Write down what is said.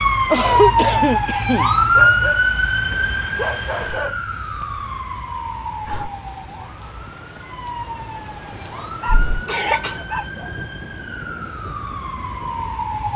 (no speech)